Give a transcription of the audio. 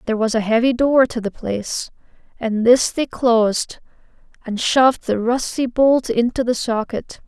There was a heavy door to the place, and this they closed, and shoved the rusty bolt into the socket.